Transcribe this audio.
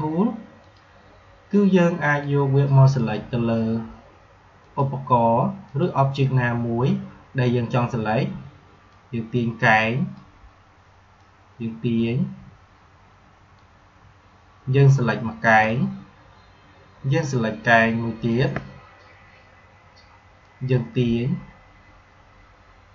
tool cứ dương ai vô việc mô select từ lờ có rước object nào muối đây dương trong select dương tiền cái dương tiếng dương select một cái dương select cái một tiết dương tiếng